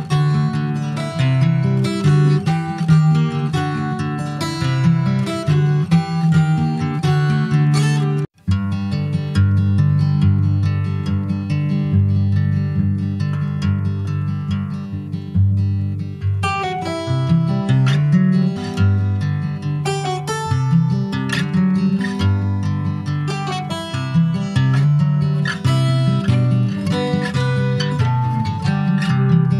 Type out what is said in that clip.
(no speech)